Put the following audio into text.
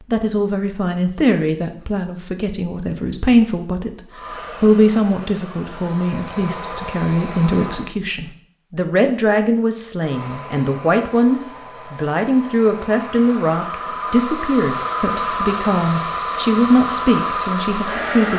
That is all very fine in theory, that plan of forgetting whatever is painful, but it will be somewhat difficult for me, at least, to carry it into execution. The red dragon was slain, and the white one, gliding through a cleft in the rock, disappeared. But to be calm, she would not speak till she had succeeded